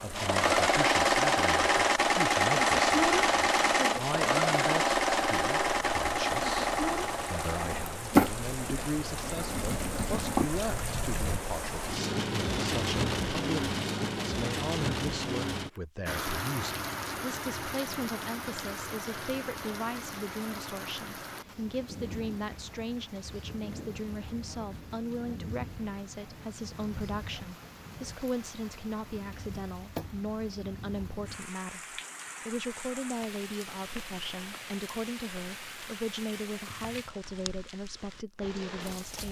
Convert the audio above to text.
Successful must be left to the impartial view. Such a public may honor this work with their perusal. This displacement of emphasis is a favorite device of the dream distortion, and gives the dream that strangeness which makes the dreamer himself unwilling to recognize it as his own production. This coincidence cannot be accidental, nor is it an unimportant matter. It was recorded by a lady of our profession, and according to her, originated with a highly cultivated and respected lady of advanced age.